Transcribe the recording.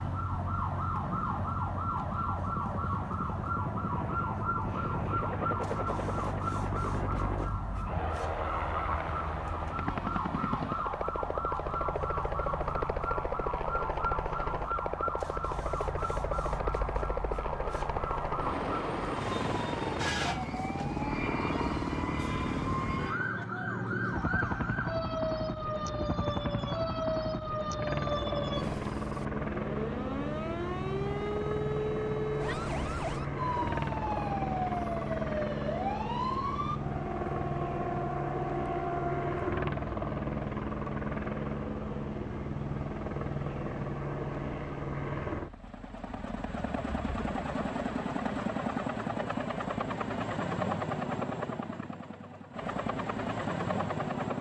(no speech)